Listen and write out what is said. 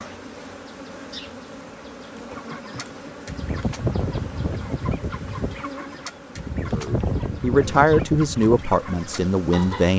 He retired to his new apartments in the wind-vane